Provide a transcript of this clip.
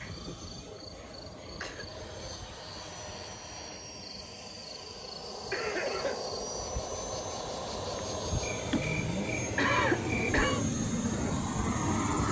(no speech)